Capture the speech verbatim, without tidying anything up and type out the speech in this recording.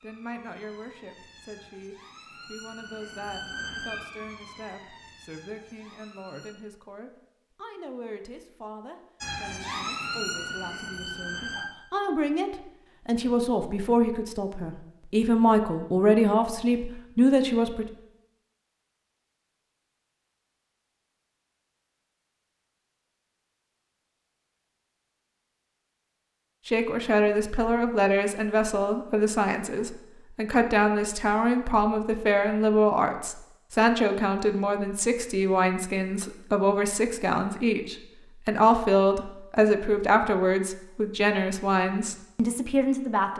"Then might not your worship," said she, "be one of those that, without stirring a step, serve their king and lord in his court?" "I know where it is, father," said Lucia, always glad to be of service. "I'll bring it." And she was off before he could stop her. Even Michael, already half asleep, knew that she was pretty. Shake or shatter this pillar of letters and vessel of the sciences, and cut down this towering palm of the fair and liberal arts. Sancho counted more than sixty wineskins of over six gallons each, and all filled, as it proved afterwards, with generous wines, and disappeared into the bathroom.